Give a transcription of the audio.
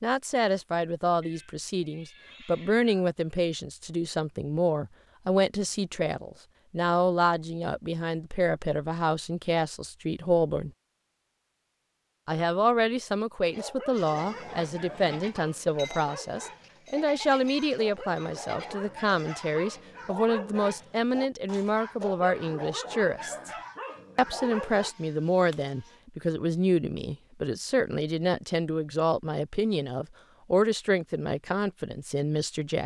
Not satisfied with all these proceedings, but burning with impatience to do something more, I went to see Traddles, now lodging up behind the parapet of a house in Castle Street, Holborn. I have already some acquaintance with the law as a defendant on civil process, and I shall immediately apply myself to the commentaries of one of the most eminent and remarkable of our English jurists. Perhaps it impressed me the more then, because it was new to me, but it certainly did not tend to exalt my opinion of, or to strengthen my confidence in, Mr. Jackson.